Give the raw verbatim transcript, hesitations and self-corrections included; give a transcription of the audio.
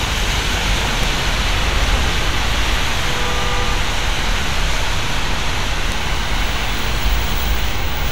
(no speech)